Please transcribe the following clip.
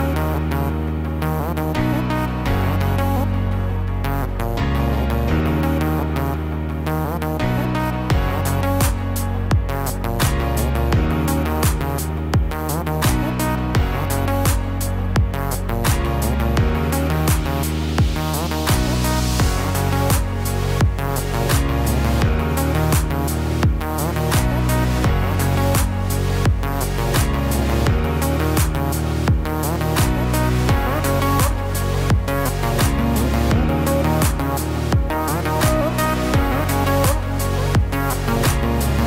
(no speech)